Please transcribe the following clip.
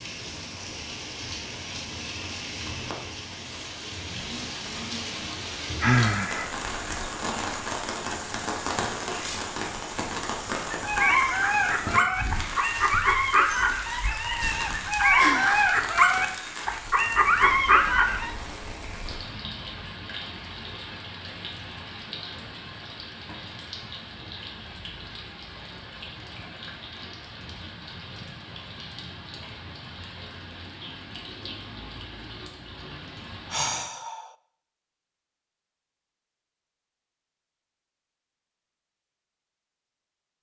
(no speech)